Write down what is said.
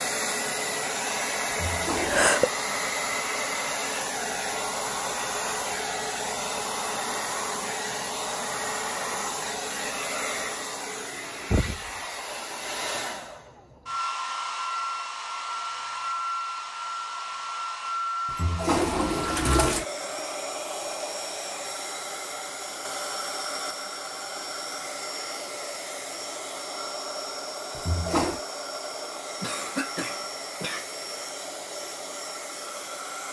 (no speech)